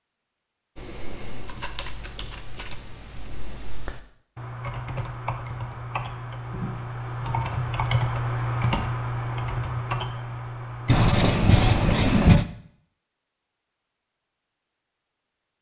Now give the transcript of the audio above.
(no speech)